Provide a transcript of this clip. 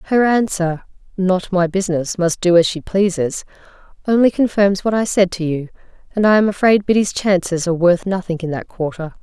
Her answer, "Not my business, must do as she pleases," only confirms what I said to you, and I am afraid Biddy's chances are worth nothing in that quarter.